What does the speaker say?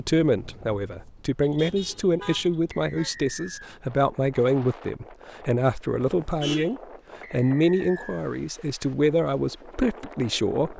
Determined, however, to bring matters to an issue with my hostesses about my going with them, and after a little parleying, and many inquiries as to whether I was perfectly sure